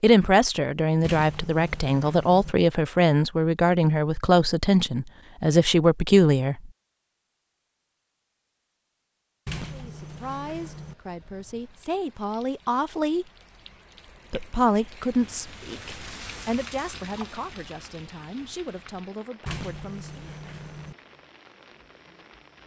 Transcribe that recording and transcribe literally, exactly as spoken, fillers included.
It impressed her during the drive to the rectangle that all three of her friends were regarding her with close attention, as if she were peculiar. "Surprised?" cried Percy. "Say, Polly, awfully." But Polly couldn't speak, and if Jasper hadn't caught her just in time, she would have tumbled over backward from the stool.